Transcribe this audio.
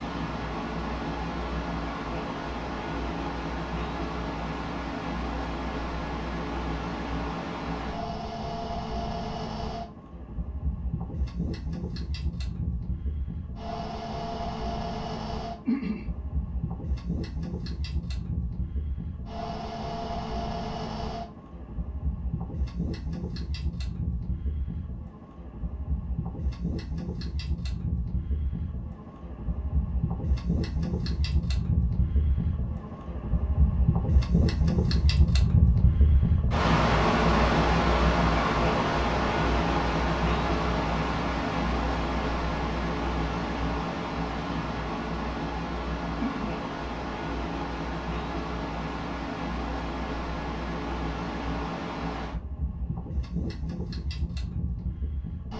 (no speech)